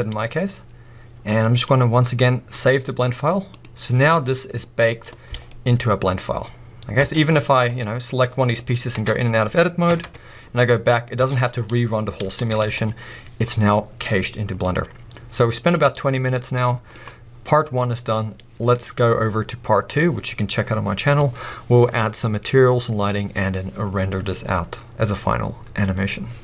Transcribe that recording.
in my case. And I'm just going to once again save the blend file. So now this is baked into a blend file. Okay, so even if I select one of these pieces and go in and out of edit mode, and I go back, it doesn't have to rerun the whole simulation. It's now cached into Blender. So we spent about 20 minutes now. Part 1 is done. Let's go over to part 2, which you can check out on my channel. We'll add some materials and lighting and then render this out as a final animation.